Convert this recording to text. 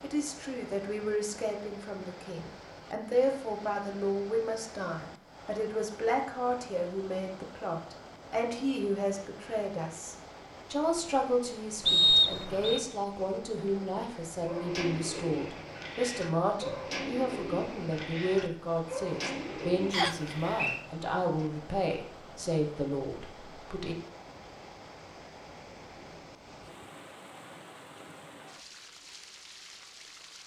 It is true that we were escaping from the king, and therefore by the law we must die. But it was Blackheart here who made the plot, and he who has betrayed us." Charles struggled to his feet and gazed like one to whom life has suddenly been restored. "Mr. Martin, you have forgotten that the word of God says, 'Vengeance is mine, and I will repay,' saith the Lord," put in